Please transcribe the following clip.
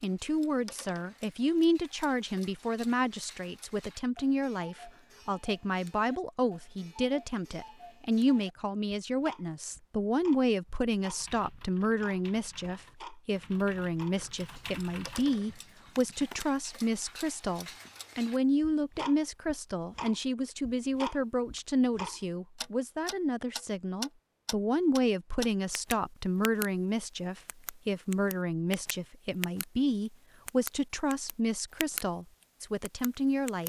In 2 words, sir, if you mean to charge him before the magistrates with attempting your life, I'll take my Bible oath he did attempt it, and you may call me as your witness. The one way of putting a stop to murdering mischief, if murdering mischief it might be, was to trust Miss Cristel. And when you looked at Miss Cristel, and she was too busy with her brooch to notice you, was that another signal? The one way of putting a stop to murdering mischief, if murdering mischief it might be, was to trust Miss Cristel with attempting your life.